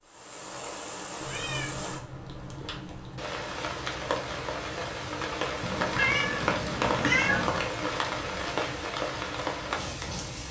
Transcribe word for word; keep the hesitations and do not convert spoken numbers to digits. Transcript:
(no speech)